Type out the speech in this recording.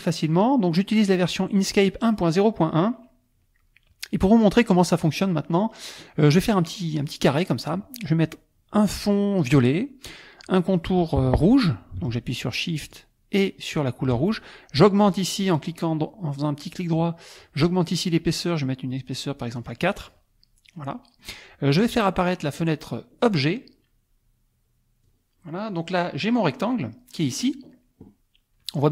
facilement. Donc j'utilise la version Inkscape 1.0.1. Et pour vous montrer comment ça fonctionne maintenant, je vais faire un petit carré comme ça. Je vais mettre un fond violet, un contour rouge. Donc j'appuie sur Shift et sur la couleur rouge. J'augmente ici en faisant un petit clic droit, j'augmente ici l'épaisseur, je vais mettre une épaisseur par exemple à 4. Voilà. Je vais faire apparaître la fenêtre objet. Voilà, donc là j'ai mon rectangle qui est ici.